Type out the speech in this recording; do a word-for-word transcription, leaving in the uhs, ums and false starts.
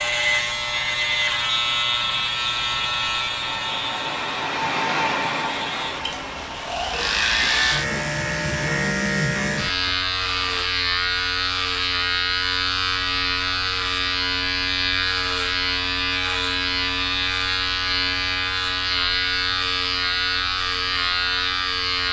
(no speech)